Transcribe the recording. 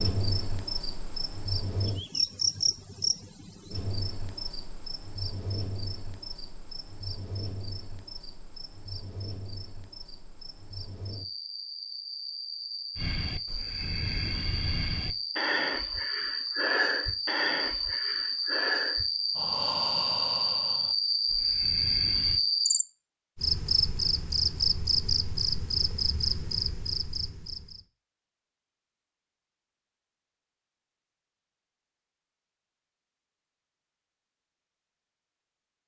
(no speech)